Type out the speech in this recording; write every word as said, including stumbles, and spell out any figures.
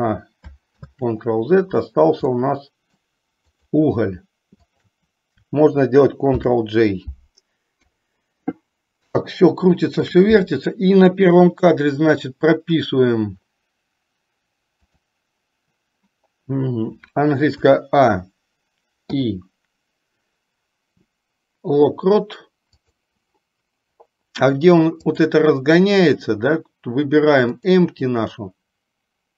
на контрол-зет остался у нас уголь. Можно сделать контрол-джей. Так, все крутится, все вертится. И на первом кадре, значит, прописываем английское А и локрот. А где он вот это разгоняется, да, выбираем empty нашу